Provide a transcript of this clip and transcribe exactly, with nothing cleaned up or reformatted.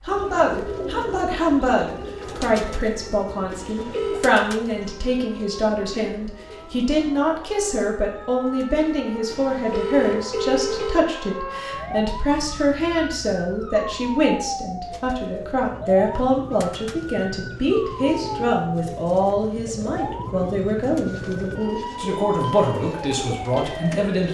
Humbug! Humbug! Humbug! cried Prince Bolkonsky, frowning and taking his daughter's hand. He did not kiss her, but only bending his forehead to hers, just touched it, and pressed her hand so that she winced and uttered a cry. Thereupon Roger began to beat his drum with all his might while they were going through the wood. To the court of Butterbrook this was brought, and evident